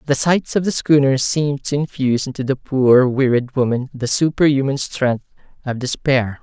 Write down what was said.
The sights of the schooner seemed to infuse into the poor, wearied woman the superhuman strength of despair.